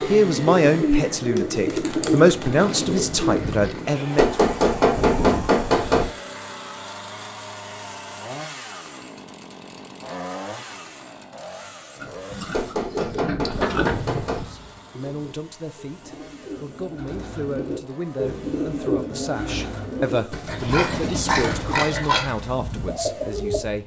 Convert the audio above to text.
Here was my own pet lunatic, the most pronounced of his type that I'd ever met with. The men all jumped to their feet. Lord Godalming flew over to the window and threw up the sash. However, the milk-ready sport cries not out afterwards, as you say.